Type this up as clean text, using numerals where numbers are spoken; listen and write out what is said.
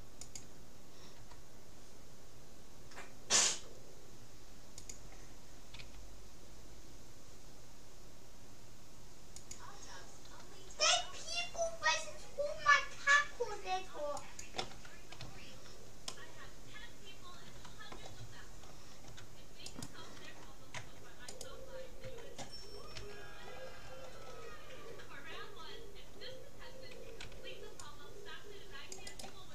(no speech)